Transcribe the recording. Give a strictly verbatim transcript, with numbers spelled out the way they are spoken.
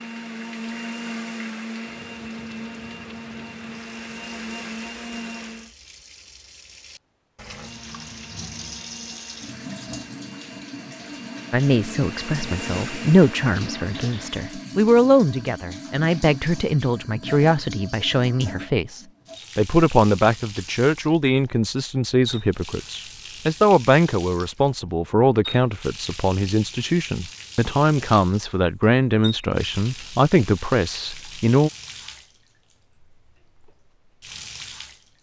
I may so express myself, no charms for a gamester. We were alone together, and I begged her to indulge my curiosity by showing me her face. They put upon the back of the church all the inconsistencies of hypocrites, as though a banker were responsible for all the counterfeits upon his institution. The time comes for that grand demonstration. I think the press, in all